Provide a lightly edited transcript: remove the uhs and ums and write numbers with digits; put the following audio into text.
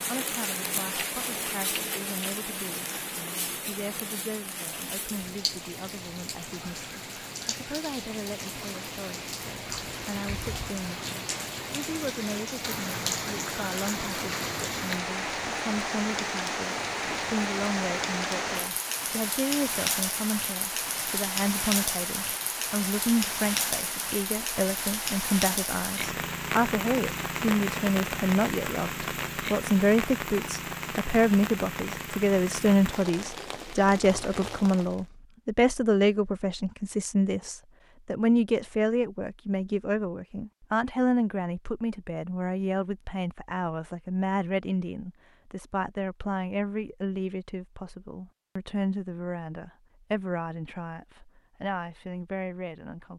on account of his vast public character he was unable to do this. He therefore deserted her and openly lived with the other woman as his mistress. I suppose I had better let you tell your story, and I will sit still with you. Lizzie was in a little sitting room, lit by a long passage of movie, from the corner of the castle, which seemed a long way from the great door. She had seated herself in a common chair, with her hands upon the table, and was looking into Frank's face with eager, eloquent, and combative eyes. Arthur Harriot, whom the attorneys had not yet loved, brought some very thick boots, a pair of knickerbockers, together with Stern and Toddy's Digest of Common Law. The best of the legal profession consists in this, that when you get fairly at work you may give over working. Aunt Helen and Granny put me to bed, where I yelled with pain for hours like a mad Red Indian, despite their applying every alleviative possible. I returned to the veranda, Everard in triumph, and I feeling very red and uncomfortable.